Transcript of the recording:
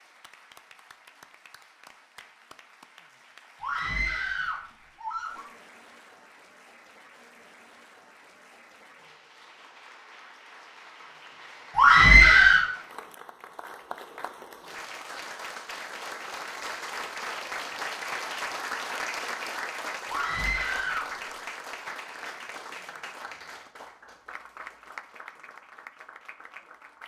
(no speech)